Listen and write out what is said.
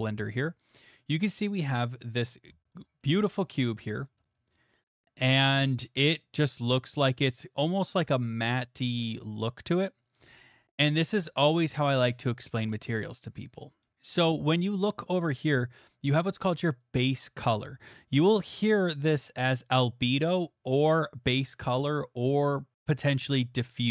Blender here, you can see we have this beautiful cube here, and it just looks like it's almost like a matte-y look to it. And this is always how I like to explain materials to people. So when you look over here, you have what's called your base color. You will hear this as albedo or base color or potentially diffuse.